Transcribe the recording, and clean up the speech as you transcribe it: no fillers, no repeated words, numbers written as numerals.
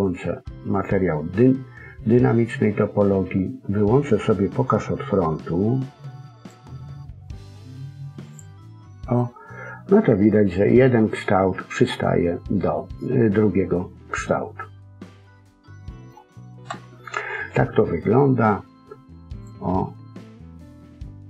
Wyłączę materiał dynamicznej topologii, wyłączę sobie pokaz od frontu. No to widać, że jeden kształt przystaje do drugiego kształtu. Tak to wygląda.